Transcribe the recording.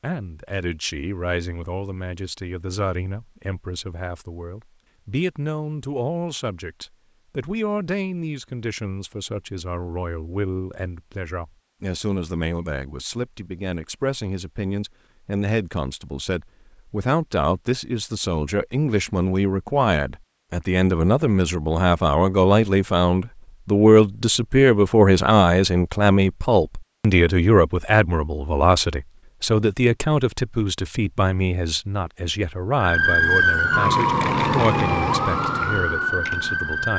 And," added she, rising with all the majesty of the Czarina, Empress of half the world, "be it known to all subjects that we ordain these conditions, for such is our royal will and pleasure." As soon as the mail bag was slipped, he began expressing his opinions, and the head constable said, "Without doubt this is the soldier Englishman we required." At the end of another miserable half hour, Golightly found the world disappear before his eyes in clammy pulp. India to Europe with admirable velocity, so that the account of Tippoo's defeat by me has not as yet arrived by the ordinary passage, nor can you expect to hear of it for a considerable time.